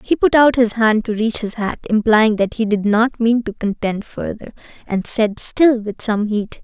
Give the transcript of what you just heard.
He put out his hand to reach his hat, implying that he did not mean to contend further, and said, still with some heat,